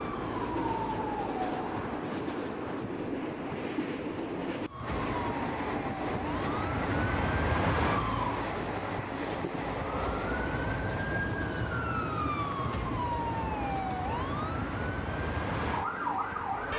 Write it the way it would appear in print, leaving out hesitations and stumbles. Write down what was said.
(no speech)